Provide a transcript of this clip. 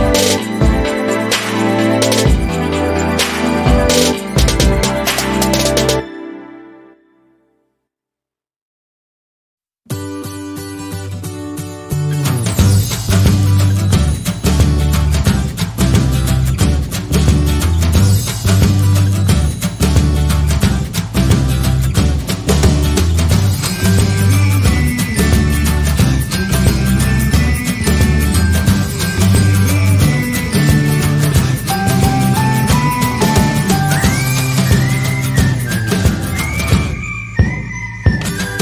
(no speech)